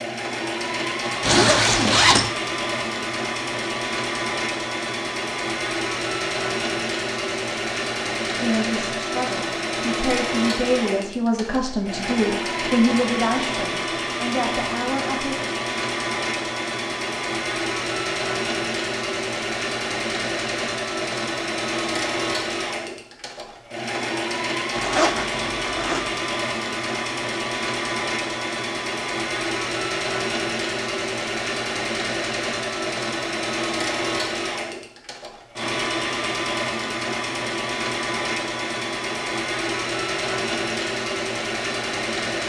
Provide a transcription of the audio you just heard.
Daily as he was accustomed to do when he lived with Ashford, and at the hour of his